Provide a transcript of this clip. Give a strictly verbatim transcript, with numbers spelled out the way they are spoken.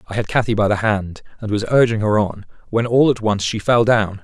I had Kathy by the hand and was urging her on, when all at once she fell down,